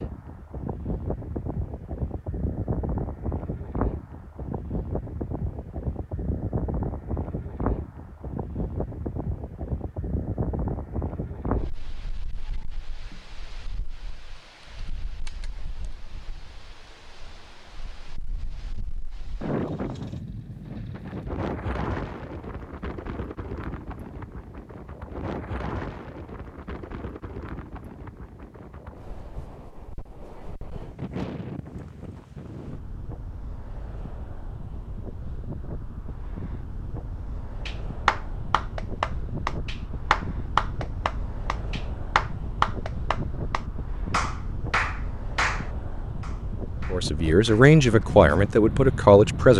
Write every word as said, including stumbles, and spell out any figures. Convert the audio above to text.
Of years, a range of acquirement that would put a college president